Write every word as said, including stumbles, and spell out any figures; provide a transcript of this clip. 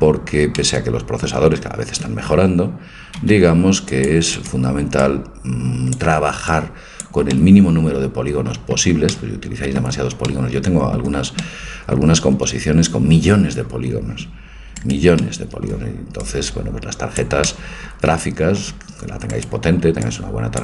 porque pese a que los procesadores cada vez están mejorando, digamos que es fundamental mmm, trabajar con el mínimo número de polígonos posibles. Si utilizáis demasiados polígonos, yo tengo algunas, algunas composiciones con millones de polígonos, millones de polígonos, entonces, bueno, pues las tarjetas gráficas, que la tengáis potente, tengáis una buena tarjeta